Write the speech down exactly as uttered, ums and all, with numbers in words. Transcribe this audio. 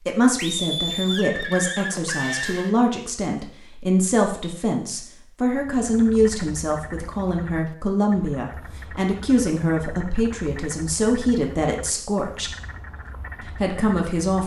It must be said that her wit was exercised to a large extent in self-defense, for her cousin amused himself with calling her Columbia and accusing her of a patriotism so heated that it scorched had come of his offer